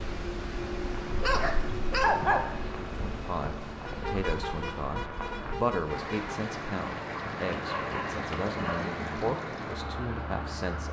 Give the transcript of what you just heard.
$25. Potatoes, $25. Butter was 8 cents a pound. Eggs were 8 cents a dozen, and pork was 2.5 cents